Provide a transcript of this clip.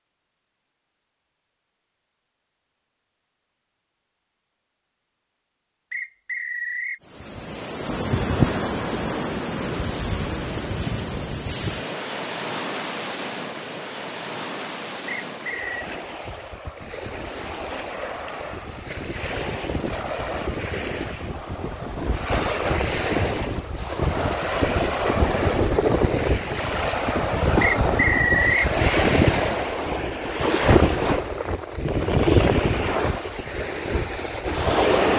(no speech)